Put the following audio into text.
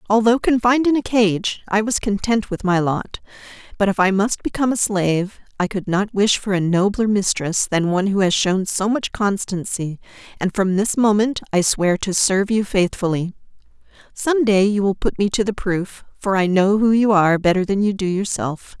Although confined in a cage, I was content with my lot. But if I must become a slave, I could not wish for a nobler mistress than one who has shown so much constancy, and from this moment I swear to serve you faithfully. Some day you will put me to the proof, for I know who you are better than you do yourself.